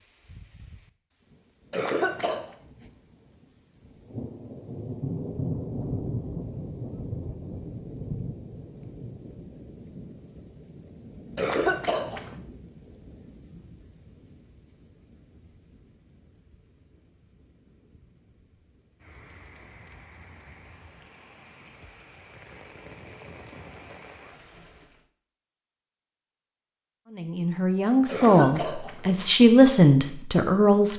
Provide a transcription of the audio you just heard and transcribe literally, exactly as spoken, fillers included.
In her young soul as she listened to Earl's